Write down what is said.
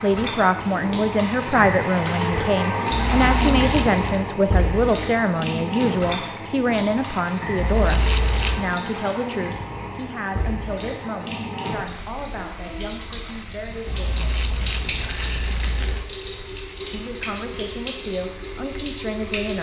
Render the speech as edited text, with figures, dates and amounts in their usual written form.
Lady Throckmorton was in her private room when he came, and as he made his entrance with as little ceremony as usual, he ran in upon Theodora. Now, to tell the truth, he had, until this moment, forgotten all about that young person's very existence. In his conversation with Theo, unconstrainedly enough,